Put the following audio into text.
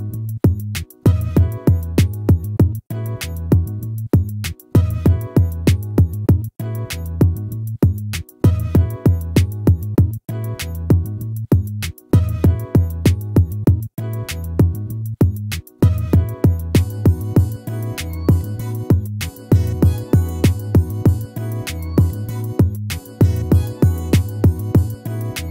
(no speech)